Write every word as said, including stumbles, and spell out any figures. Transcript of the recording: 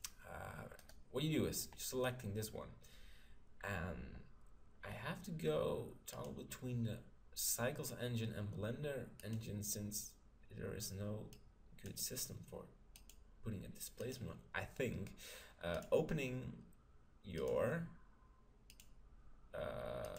uh, what you do is selecting this one, and I have to go toggle between the Cycles engine and Blender engine, since there is no good system for putting a displacement on. I think uh, opening your uh,